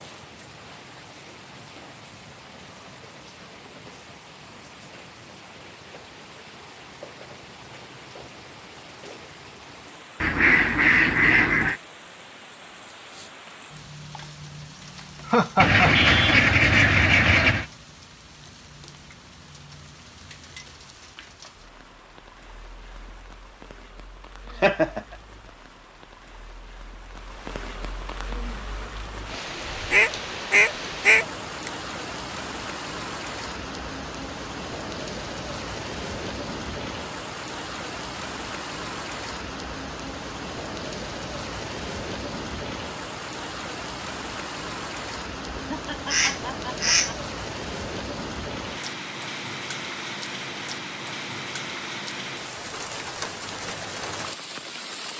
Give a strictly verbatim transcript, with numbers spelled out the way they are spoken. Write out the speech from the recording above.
(no speech)